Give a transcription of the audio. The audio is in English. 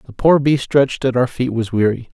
The poor beast stretched at our feet was weary.